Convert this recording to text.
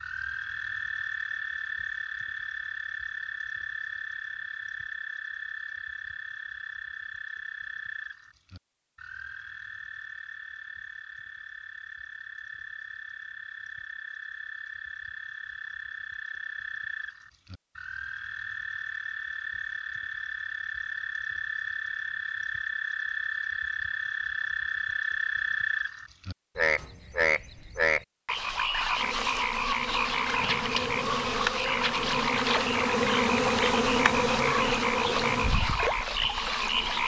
(no speech)